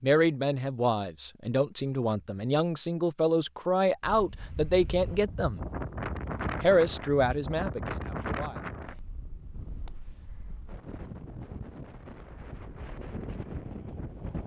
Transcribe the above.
Married men have wives and don't seem to want them, and young single fellows cry out that they can't get them." Harris drew out his map again after a while.